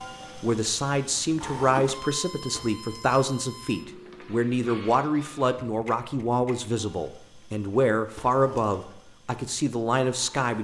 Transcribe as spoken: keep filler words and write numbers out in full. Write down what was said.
where the sides seem to rise precipitously for thousands of feet, where neither watery flood nor rocky wall was visible, and where, far above, I could see the line of sky